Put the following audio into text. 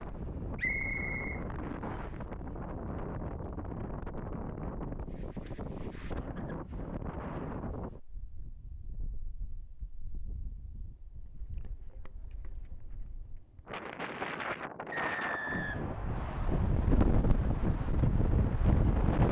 (no speech)